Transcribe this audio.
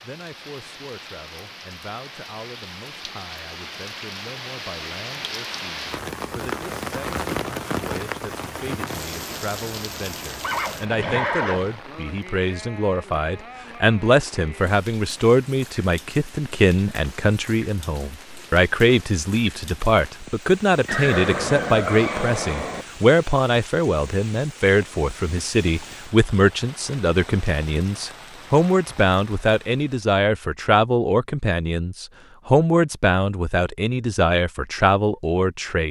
Then I forswore travel, and vowed to Allah the Most High I would venture no more by land or sea, for that this voyage has fated me of travel and adventure. And I thank the Lord, be he praised and glorified, and blessed him for having restored me to my kith and kin and country and home. For I craved his leave to depart, but could not obtain it except by great pressing, whereupon I farewelled him, and fared forth from his city, with merchants and other companions, homewards bound without any desire for travel or companions, homewards bound without any desire for travel or trade.